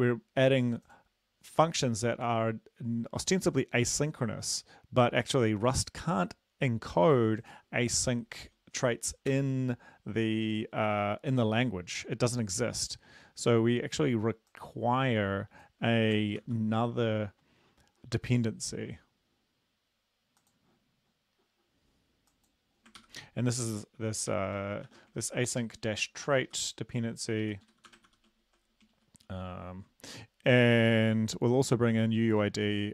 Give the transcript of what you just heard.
we're adding functions that are ostensibly asynchronous, but actually Rust can't encode async traits in the language. It doesn't exist. So we actually require another dependency. And this is this async-trait dependency. And we'll also bring in UUID